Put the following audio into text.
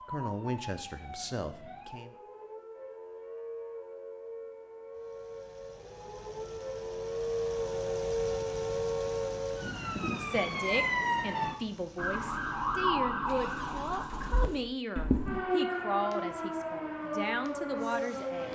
Colonel Winchester himself came. Said Dick, in a feeble voice. "Dear good pup, come here." He crawled as he spoke down to the water's edge.